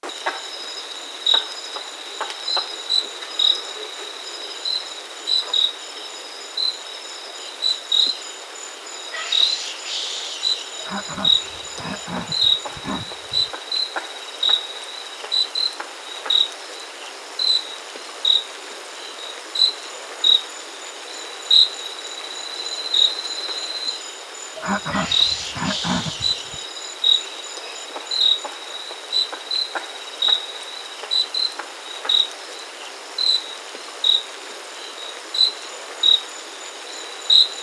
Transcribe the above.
(no speech)